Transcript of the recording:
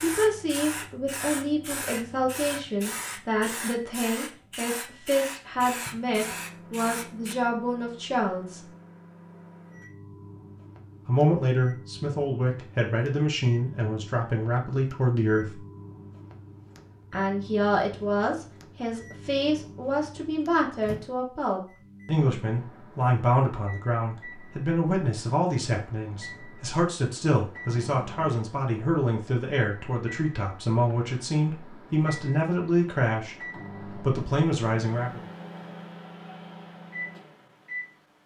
You perceive with a leap of exultation that the thing his fist had met was the jawbone of Charles. A moment later, Smith Oldwick had righted the machine and was dropping rapidly toward the earth. And here it was. His face was to be battered to a pulp. The Englishman, lying bound upon the ground, had been a witness of all these happenings. His heart stood still as he saw Tarzan's body hurtling through the air toward the treetops among which it seemed he must inevitably crash. But the plane was rising rapidly.